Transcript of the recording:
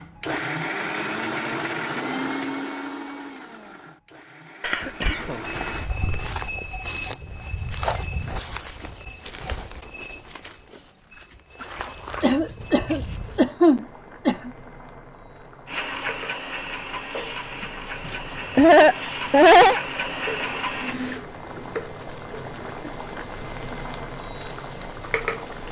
(no speech)